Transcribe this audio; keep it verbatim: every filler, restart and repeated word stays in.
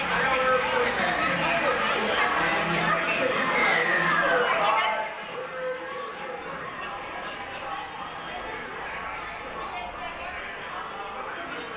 (no speech)